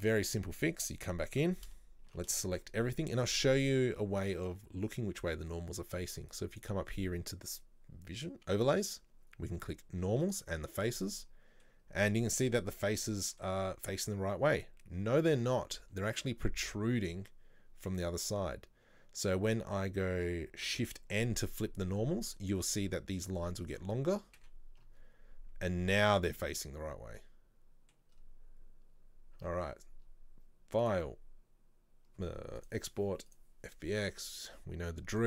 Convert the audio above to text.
Very simple fix. You come back in, let's select everything, and I'll show you a way of looking which way the normals are facing. So if you come up here into this vision overlays, we can click normals and the faces, and you can see that the faces are facing the right way. No, they're not. They're actually protruding from the other side. So when I go Shift N to flip the normals, you'll see that these lines will get longer, and now they're facing the right way. All right, File, Export, FBX, we know the drill.